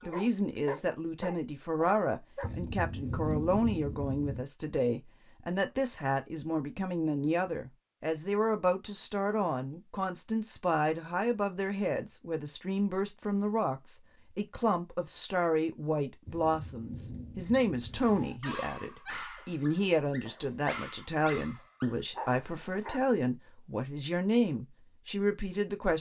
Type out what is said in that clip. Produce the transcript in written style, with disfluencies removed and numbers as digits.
The reason is that Lieutenant Di Ferrara and Captain Coroloni are going with us today, and that this hat is more becoming than the other." As they were about to start on, Constance spied high above their heads, where the stream burst from the rocks, a clump of starry white blossoms. "His name is Tony," he added. Even he had understood that much Italian. "English. I prefer Italian. What is your name?" She repeated the question